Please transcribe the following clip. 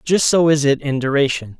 just so is it in duration.